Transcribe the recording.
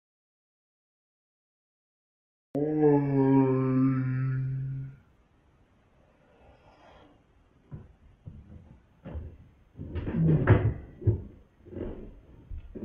(no speech)